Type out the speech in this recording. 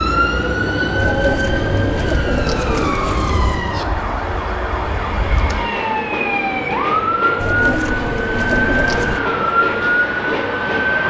(no speech)